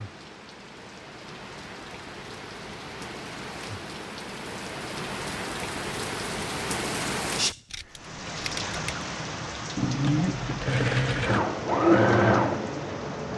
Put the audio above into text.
(no speech)